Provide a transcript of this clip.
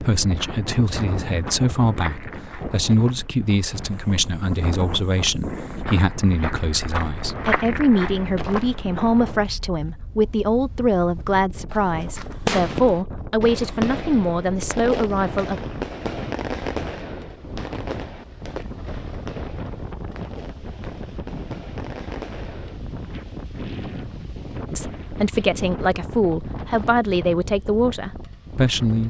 personage had tilted his head so far back that in order to keep the Assistant Commissioner under his observation, he had to nearly close his eyes. At every meeting her beauty came home afresh to him, with the old thrill of glad surprise. Therefore, I waited for nothing more than the slow arrival of... and forgetting, like a fool, how badly they would take the water. Especially